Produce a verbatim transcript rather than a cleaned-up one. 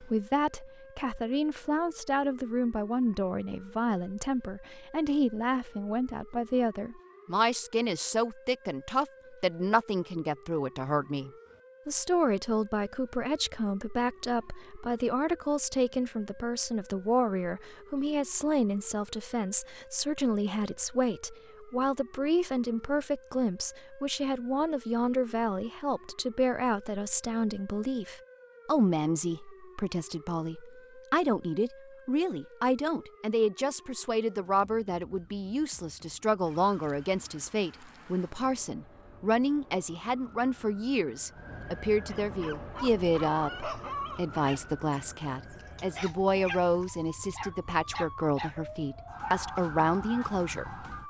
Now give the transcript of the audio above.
With that, Catherine flounced out of the room by one door in a violent temper, and he, laughing, went out by the other. My skin is so thick and tough that nothing can get through it to hurt me. The story told by Cooper Edgecombe, backed up by the articles taken from the person of the warrior whom he had slain in self-defense, certainly had its weight, while the brief and imperfect glimpse which he had won of yonder valley helped to bear out that astounding belief. "Oh, Mamsie," protested Polly, "I don't need it. Really, I don't." And they had just persuaded the robber that it would be useless to struggle longer against his fate, when the parson, running as he hadn't run for years, appeared to their view. "Give it up," advised the Glass Cat, as the boy arose and assisted the Patchwork Girl to her feet, passed around the enclosure,